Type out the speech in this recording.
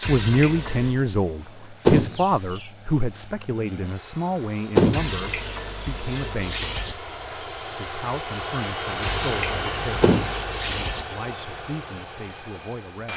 was nearly 10 years old. His father, who had speculated in a small way in lumber, became a bankrupt. His house and furniture were sold by the sheriff, and he was obliged to flee from the state to avoid arrest.